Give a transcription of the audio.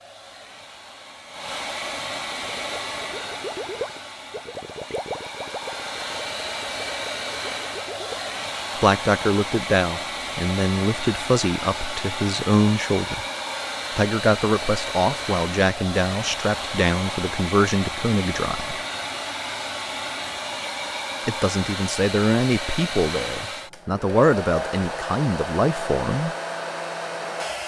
Black Doctor looked at Dao, and then lifted Fuzzy up to his own shoulder. Tiger got the request off while Jack and Dao strapped down for the conversion to Koenig Drive. It doesn't even say there are any people there. Not worried about any kind of life form.